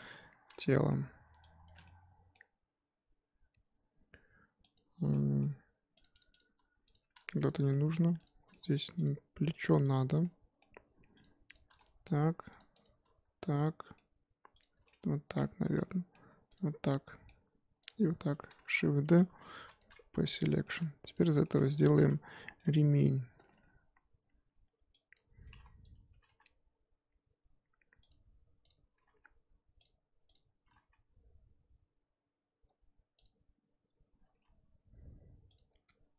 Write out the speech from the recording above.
телом. Это не нужно. Здесь плечо надо. Так. Так. Вот так, наверное. Вот так. И вот так. Shift-D. По selection. Теперь из этого сделаем remain.